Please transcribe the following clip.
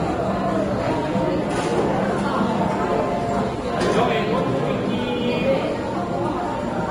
(no speech)